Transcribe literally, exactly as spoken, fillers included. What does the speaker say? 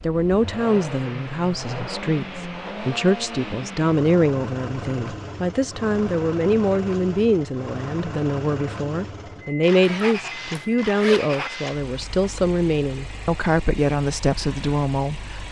There were no towns then with houses and streets, and church steeples domineering over everything. By this time there were many more human beings in the land than there were before, and they made haste to hew down the oaks while there were still some remaining. No carpet yet on the steps of the Duomo,